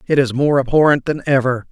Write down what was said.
It is more abhorrent than ever.